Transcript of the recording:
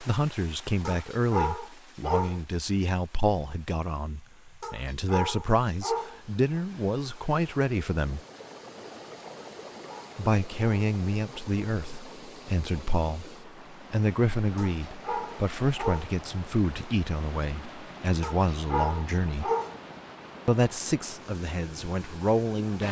The hunters came back early, longing to see how Paul had got on, and to their surprise, dinner was quite ready for them. "By carrying me up to the earth," answered Paul, and the Griffin agreed, but first went to get some food to eat on the way, as it was a long journey. So that 6 of the heads went rolling down